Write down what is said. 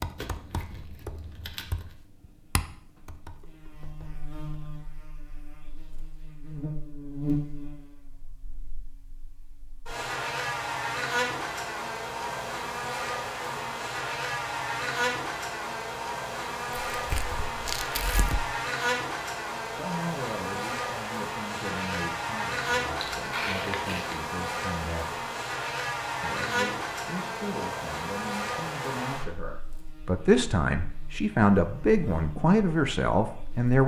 But this time, she found a big one quite of herself, and there